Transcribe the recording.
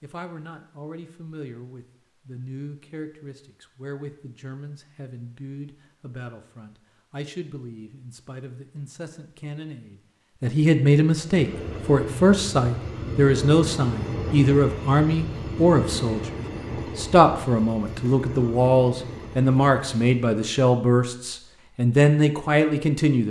If I were not already familiar with the new characteristics wherewith the Germans have endued a battlefront, I should believe, in spite of the incessant cannonade, that he had made a mistake, for at first sight there is no sign either of army or of soldiers. Stop for a moment to look at the walls and the marks made by the shell bursts, and then they quietly continue